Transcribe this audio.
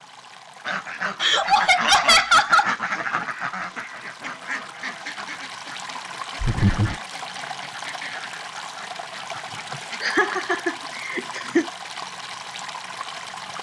(no speech)